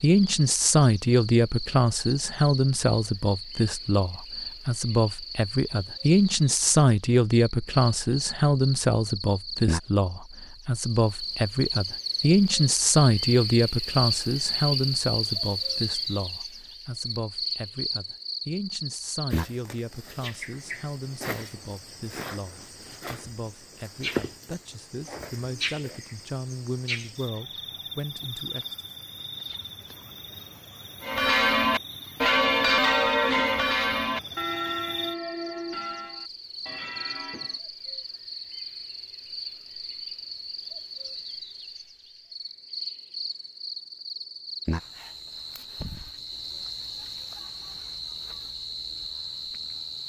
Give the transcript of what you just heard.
The ancient society of the upper classes held themselves above this law, as above every other. The ancient society of the upper classes held themselves above this law, as above every other. The ancient society of the upper classes held themselves above this law, as above every other. The ancient society of the upper classes held themselves above this law, as above every other. Duchesses, the most delicate and charming women in the world, went into ecstasy.